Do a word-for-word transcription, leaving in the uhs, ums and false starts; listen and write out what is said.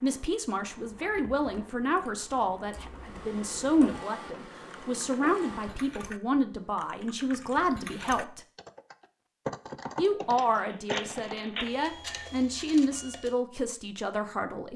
Miss Peasemarsh was very willing, for now her stall, that had been so neglected, was surrounded by people who wanted to buy, and she was glad to be helped. "You are a dear," said Anthea, and she and Missus Biddle kissed each other heartily.